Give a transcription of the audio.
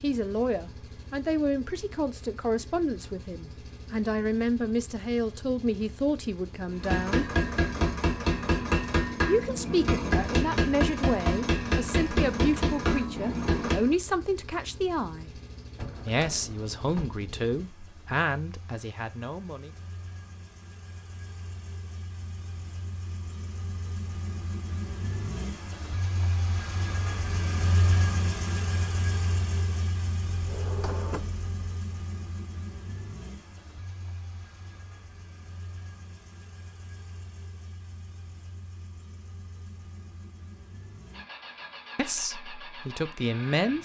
He's a lawyer, and they were in pretty constant correspondence with him. And I remember Mr. Hale told me he thought he would come down. You can speak of her in that measured way, as simply a beautiful creature, only something to catch the eye. Yes, he was hungry too, and as he had no money... Yes, he took the immense